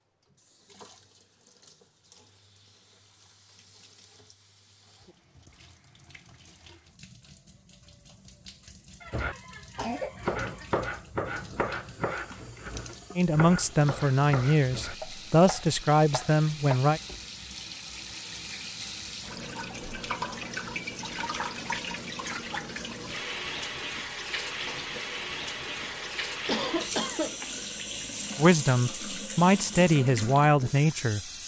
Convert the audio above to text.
Remained amongst them for 9 years, thus describes them when writing. Wisdom might steady his wild nature